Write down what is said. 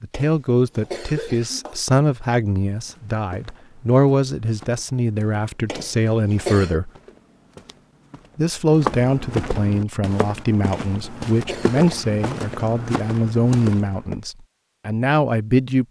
The tale goes that Tiphys, son of Hagnias, died, nor was it his destiny thereafter to sail any further. This flows down to the plain from lofty mountains, which, men say, are called the Amazonian Mountains. And now I bid you